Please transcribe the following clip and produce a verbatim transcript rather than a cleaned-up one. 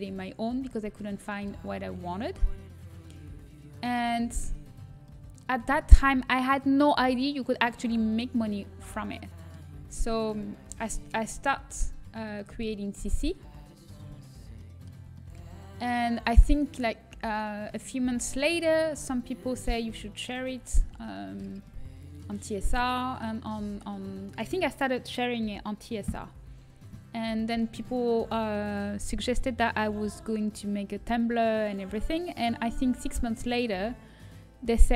in my own because I couldn't find what I wanted. And at that time, I had no idea you could actually make money from it. So I, I start uh, creating C C. And I think like uh, a few months later, some people say you should share it um, on T S R and on, on, I think I started sharing it on T S R. And then people uh, suggested that I was going to make a Tumblr and everything. And I think six months later, they said,